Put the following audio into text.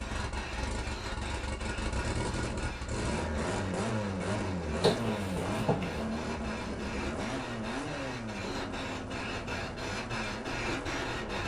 (no speech)